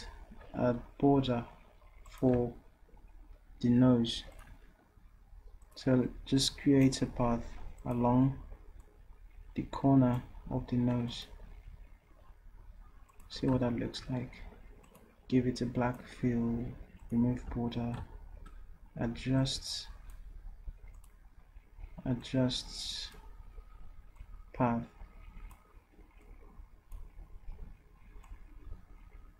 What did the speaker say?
a border for the nose. So just create a path along the corner of the nose. See what that looks like. Give it a black fill, remove border, adjust path.